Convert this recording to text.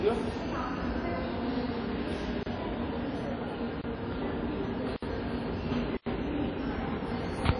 (no speech)